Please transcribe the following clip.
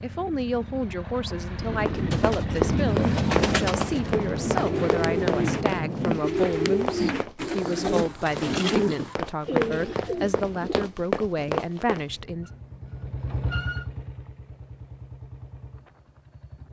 If only you'll hold your horses until I can develop this bill, you shall see for yourself whether I know a stag from a bull moose," he was told by the indignant photographer as the latter broke away and vanished in